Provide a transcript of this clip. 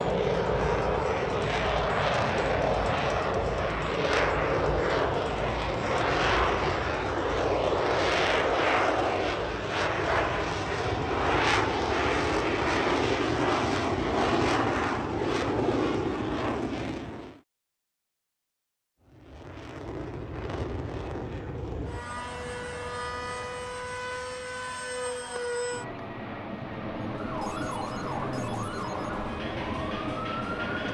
(no speech)